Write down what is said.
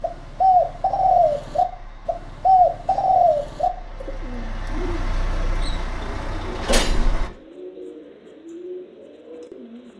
(no speech)